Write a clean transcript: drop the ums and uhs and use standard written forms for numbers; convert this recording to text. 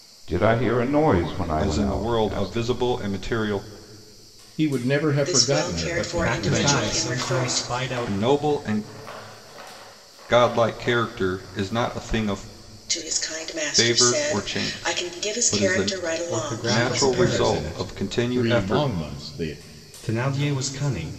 Did I hear a noise when I went out? As in the world of visible and material. He would never have forgotten it, but a noble and godlike character is not a thing of favor or change, but is the natural result of continued effort. Thénardier was cunning,